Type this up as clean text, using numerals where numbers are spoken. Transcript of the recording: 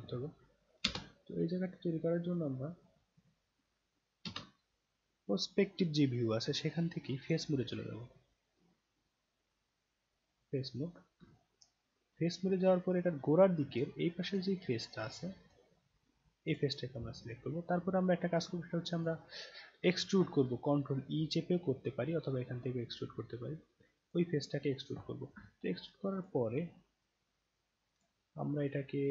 দেখো তো এই জায়গাটা তৈরি করার জন্য আমরা পার্সপেক্টিভ যে ভিউ আছে সেখান থেকে ফেস মোডে চলে যাব। ফেস মোডে যাওয়ার পর এটার গোড়ার দিকের এই পাশে যে ফেসটা আছে এই ফেসটাকে আমরা সিলেক্ট করব। তারপর আমরা একটা কাজ করব, সেটা হচ্ছে আমরা এক্সট্রুড করব। কন্ট্রোল ই চেপেও করতে পারি অথবা এখান থেকে এক্সট্রুড করতে পারি। ওই ফেসটাকে এক্সট্রুড করব। তো এক্সট্রুড করার পরে আমরা এটাকে